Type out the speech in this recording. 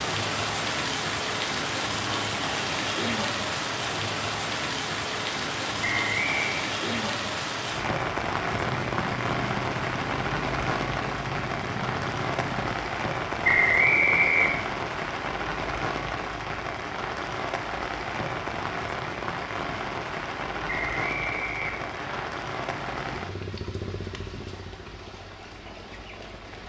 (no speech)